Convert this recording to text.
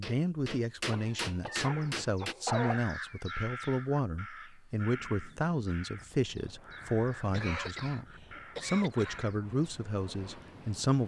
damned with the explanation that someone soused someone else with a pail full of water in which were thousands of fishes 4 or 5 inches long, some of which covered roofs of houses and some of